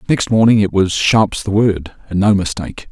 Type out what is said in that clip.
Next morning it was sharp's the word, and no mistake.